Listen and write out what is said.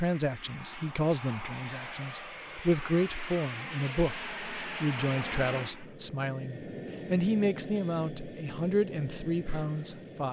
transactions, he calls them transactions, with great form in a book, rejoined Traddles, smiling, and he makes the amount 103 pounds 5.